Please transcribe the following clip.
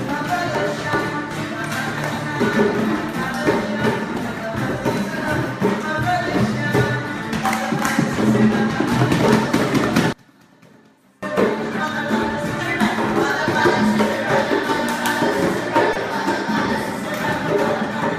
(no speech)